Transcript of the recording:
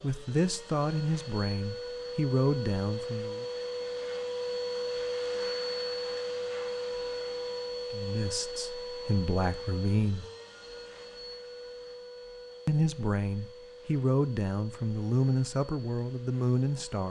With this thought in his brain, he rode down from the mists in Black Ravine. In his brain, he rode down from the luminous upper world of the moon and stars